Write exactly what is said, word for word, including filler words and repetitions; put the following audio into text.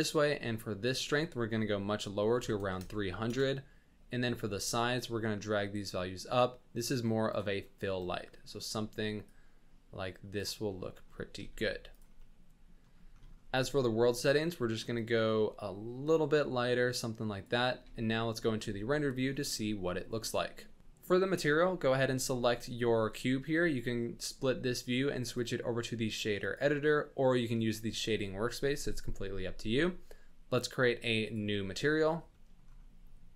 this way. And for this strength, we're going to go much lower to around three hundred. And then for the sides, we're going to drag these values up. This is more of a fill light. So something like this will look pretty good. As for the world settings, we're just going to go a little bit lighter, something like that. And now let's go into the render view to see what it looks like. For the material, go ahead and select your cube here. You can split this view and switch it over to the shader editor, or you can use the shading workspace. It's completely up to you. Let's create a new material.